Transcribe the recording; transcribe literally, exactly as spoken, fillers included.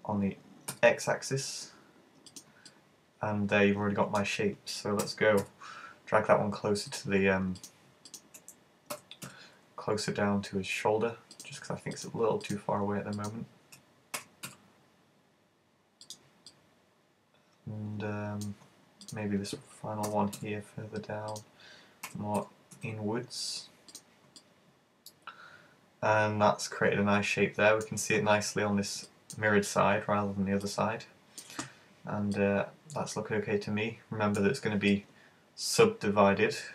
on the x-axis, and there you've already got my shapes. So let's go drag that one closer to the um, closer down to his shoulder, just because I think it's a little too far away at the moment. And um, maybe this final one here further down, more inwards. And that's created a nice shape there. We can see it nicely on this mirrored side rather than the other side. And uh, that's looking okay to me. Remember that it's going to be subdivided